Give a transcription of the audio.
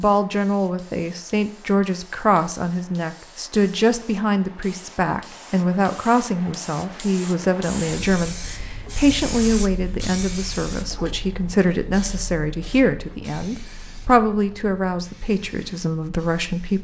bald general with a St. George's cross on his neck stood just behind the priest's back, and without crossing himself, he was evidently a German, patiently awaited the end of the service, which he considered it necessary to hear to the end, probably to arouse the patriotism of the Russian people.